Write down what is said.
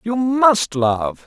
You must laugh.